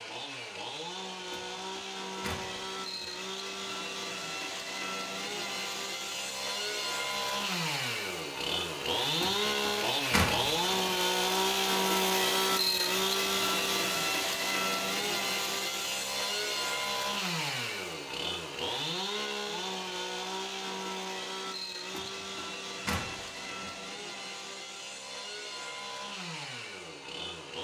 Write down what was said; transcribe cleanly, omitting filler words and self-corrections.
(no speech)